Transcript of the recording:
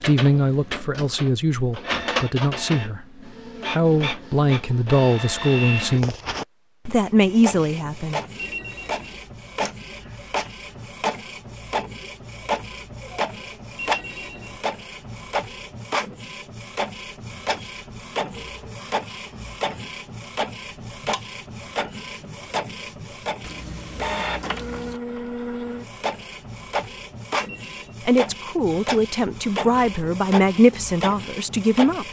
That evening I looked for Elsie as usual, but did not see her. How blank and dull the schoolroom seemed. That may easily happen. And it's cruel to attempt to bribe her by magnificent offers to give him up.